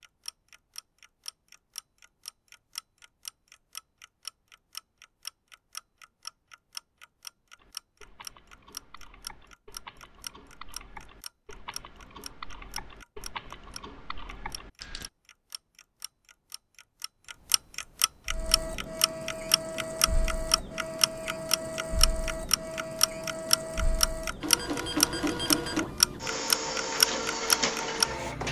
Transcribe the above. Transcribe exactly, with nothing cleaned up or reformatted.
(no speech)